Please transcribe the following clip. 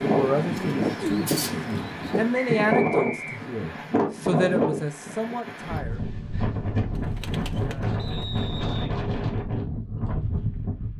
and many anecdotes to hear, so that it was a somewhat tired.